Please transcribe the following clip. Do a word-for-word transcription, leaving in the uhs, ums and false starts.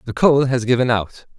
The coal has given out.